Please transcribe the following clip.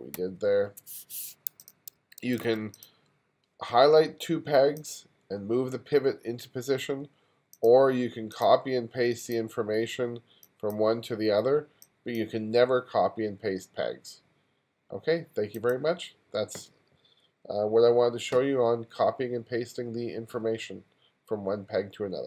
we did there. You can highlight 2 pegs and move the pivot into position, or you can copy and paste the information from one to the other, but you can never copy and paste pegs. Okay, thank you very much. That's what I wanted to show you on copying and pasting the information from one peg to another.